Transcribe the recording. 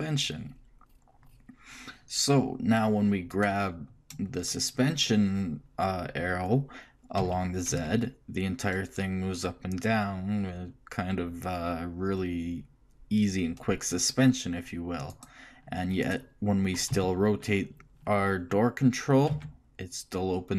suspension. So now when we grab the suspension arrow along the Z, the entire thing moves up and down, kind of really easy and quick suspension, if you will. And yet when we still rotate our door control, it's still open